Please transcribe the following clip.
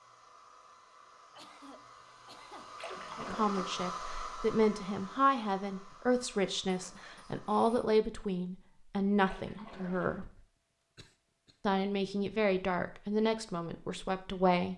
comradeship that meant to him high heaven, earth's richness, and all that lay between, and nothing to her. Sun making it very dark, and the next moment were swept away.